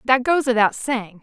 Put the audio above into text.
That goes without saying.